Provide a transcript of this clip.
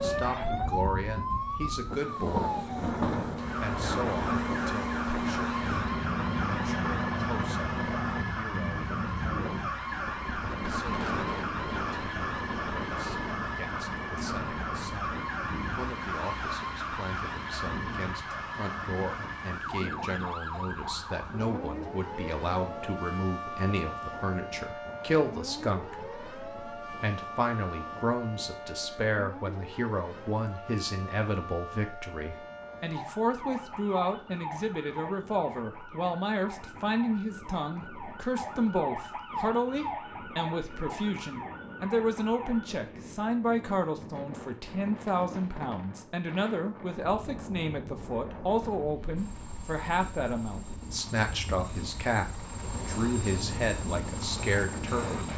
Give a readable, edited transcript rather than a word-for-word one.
Stop him, Gloria, he's a good boy," and so on until the picture ended and each girl co-signed the hero and heroine. "Satanic cruelty, Grace," gasped the cynical son. One of the officers planted himself against the front door and gave general notice that no one would be allowed to remove any of the furniture. "Kill the skunk!" And finally groans of despair when the hero won his inevitable victory. And he forthwith drew out and exhibited a revolver, while Mirest, finding his tongue, cursed them both, heartily and with profusion. And there was an open cheque, signed by Cardlestone, for £10,000, and another, with Elphick's name at the foot, also open, for half that amount. Snatched off his cap, drew his head like a scared turtle,